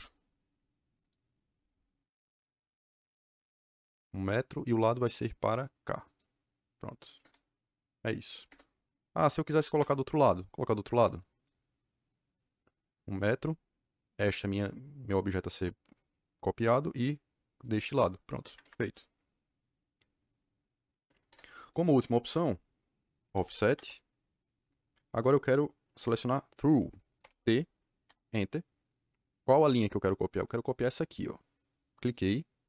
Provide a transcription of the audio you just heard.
1 metro e o lado vai ser para cá. Pronto. É isso. Ah, se eu quisesse colocar do outro lado. Colocar do outro lado. 1 metro. Este é meu objeto a ser copiado e deste lado. Pronto. Feito. Como última opção, offset. Agora eu quero selecionar through. T, enter. Qual a linha que eu quero copiar? Eu quero copiar essa aqui, ó. Cliquei.